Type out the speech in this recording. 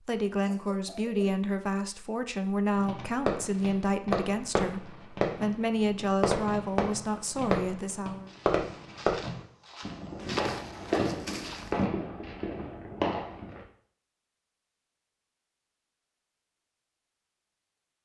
Lady Glencore's beauty and her vast fortune were now counts in the indictment against her, and many a jealous rival was not sorry at this hour.